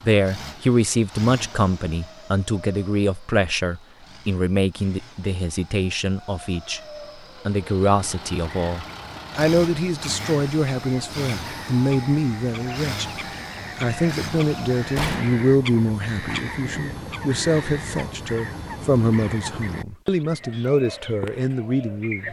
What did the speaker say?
There, he received much company and took a degree of pleasure in remaking the hesitation of each and the curiosity of all. I know that he has destroyed your happiness forever and made me very wretched. I think that when it dirty, you will be more happy if you should yourself have fetched her from her mother's home. You really must have noticed her in the reading room.